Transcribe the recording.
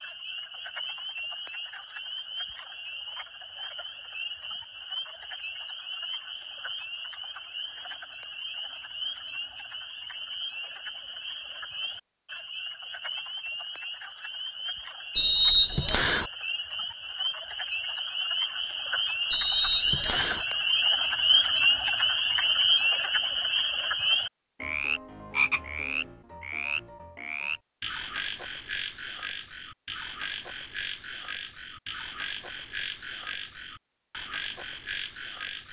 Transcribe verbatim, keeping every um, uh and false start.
(no speech)